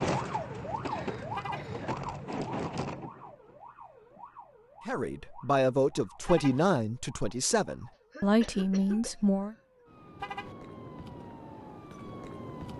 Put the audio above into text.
Carried by a vote of 29 to 27. Lighty means more.